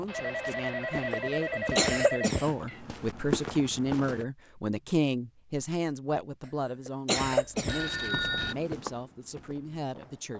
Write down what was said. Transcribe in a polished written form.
Rome Church began with Henry VIII in 1534, with persecution and murder, when the king, his hands wet with the blood of his own wives, the ministers, made himself the supreme head of the church.